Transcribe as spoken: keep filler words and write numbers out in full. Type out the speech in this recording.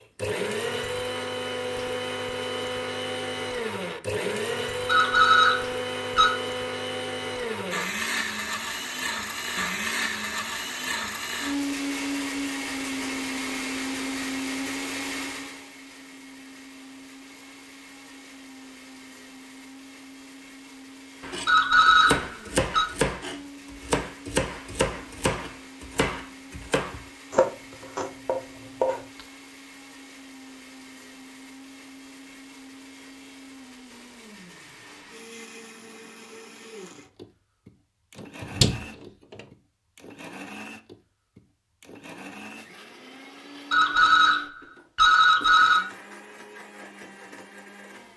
(no speech)